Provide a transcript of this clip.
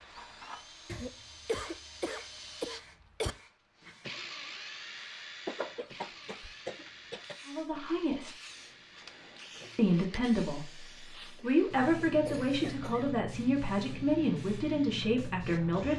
How the highest? The dependable. Will you ever forget the way she took hold of that senior pageant committee and whipped it into shape after Mildred